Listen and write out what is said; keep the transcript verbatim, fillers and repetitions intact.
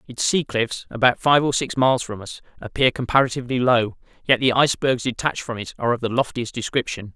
Its sea cliffs, about five or six miles from us, appear comparatively low, yet the icebergs detached from it are of the loftiest description.